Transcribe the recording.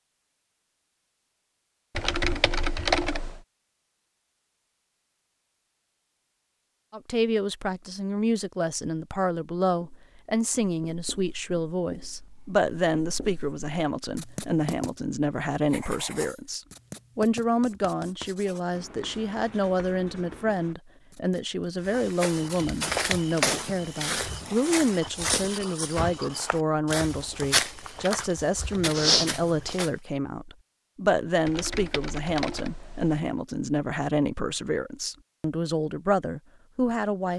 Octavia was practicing her music lesson in the parlor below, and singing in a sweet, shrill voice. But then the speaker was a Hamilton, and the Hamiltons never had any perseverance. When Jerome had gone, she realized that she had no other intimate friend, and that she was a very lonely woman whom nobody cared about. William Mitchell turned into the dry goods store on Randall Street, just as Esther Miller and Ella Taylor came out. But then the speaker was a Hamilton, and the Hamiltons never had any perseverance. And to his older brother, who had a wife